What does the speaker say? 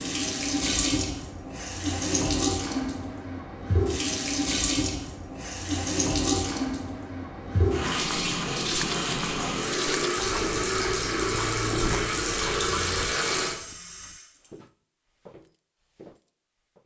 (no speech)